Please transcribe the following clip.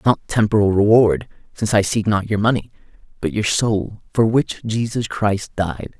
not temporal reward, since I seek not your money, but your soul, for which Jesus Christ died.